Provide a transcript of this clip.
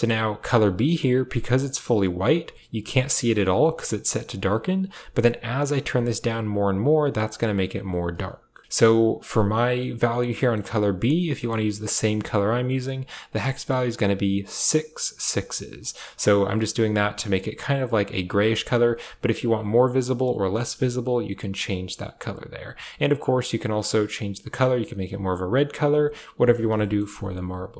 So now color B here, because it's fully white, you can't see it at all because it's set to darken. But then as I turn this down more and more, that's going to make it more dark. So for my value here on color B, if you want to use the same color I'm using, the hex value is going to be 6 6s. So I'm just doing that to make it kind of like a grayish color, but if you want more visible or less visible, you can change that color there. And of course, you can also change the color. You can make it more of a red color, whatever you want to do for the marble.